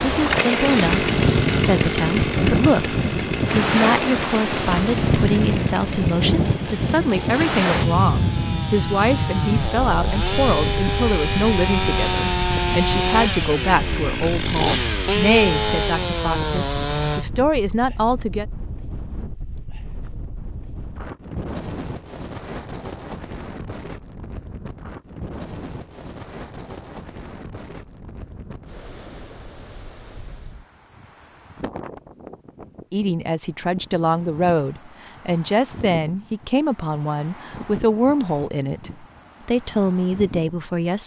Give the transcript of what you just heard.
"This is simple enough," said the Count. "But look, is not your correspondent putting itself in motion?" But suddenly everything went wrong. His wife and he fell out and quarreled until there was no living together, and she had to go back to her old home. "Nay," said Dr. Faustus, "the story is not altogether..." eating as he trudged along the road, and just then he came upon one with a wormhole in it. "They told me the day before yesterday